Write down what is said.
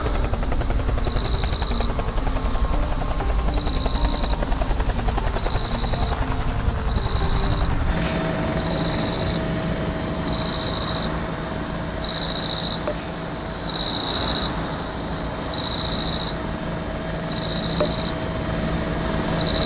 (no speech)